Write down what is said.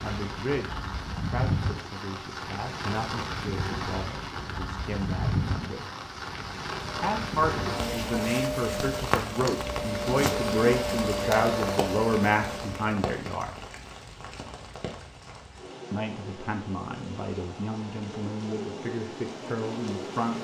and the grid transfer produces gas not necessarily water, which can gas and wood. Hand particles is the name for a purchase of rope employed to break through the crowds of the lower mass behind their yard. Night of the pantomime by those young gentlemen with the figure 6 curls in the front